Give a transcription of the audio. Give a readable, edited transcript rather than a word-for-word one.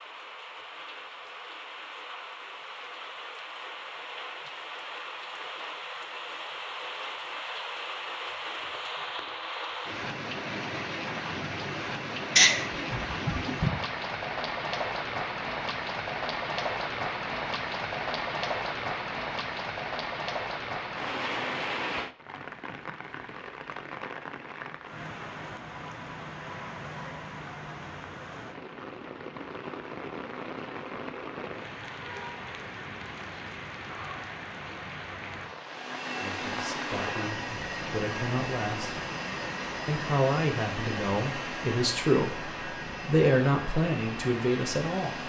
Yes, Poppy, but I cannot last. And how I happen to know it is true. They are not planning to invade us at all.